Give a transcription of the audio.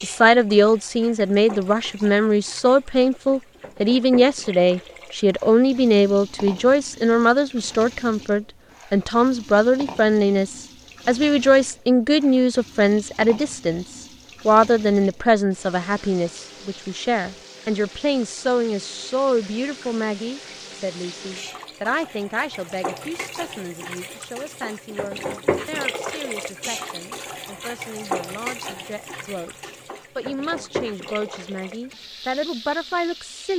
The sight of the old scenes had made the rush of memories so painful that even yesterday she had only been able to rejoice in her mother's restored comfort and Tom's brotherly friendliness, as we rejoice in good news of friends at a distance, rather than in the presence of a happiness which we share. "And your plain sewing is so beautiful, Maggie," said Lucy, "that I think I shall beg a few specimens of you to show us fancy work. They are of serious affection, and personally have a large jet brooch. But you must change brooches, Maggie. That little butterfly looks silly.